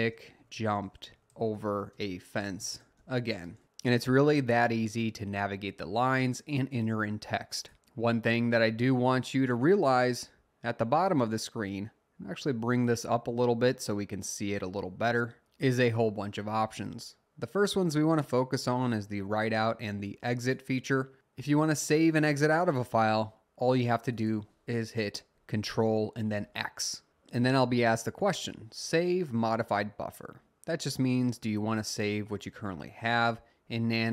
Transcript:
Nick jumped over a fence again. And it's really that easy to navigate the lines and enter in text. One thing that I do want you to realize at the bottom of the screen, actually bring this up a little bit so we can see it a little better, is a whole bunch of options. The first ones we want to focus on is the write out and the exit feature. If you want to save and exit out of a file, all you have to do is hit Control and then X. And then I'll be asked the question, save modified buffer. That just means, do you want to save what you currently have in NAND